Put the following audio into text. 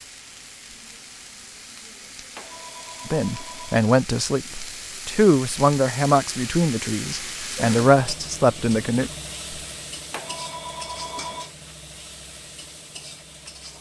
bin, and went to sleep. 2 swung their hammocks between the trees, and the rest slept in the canoe.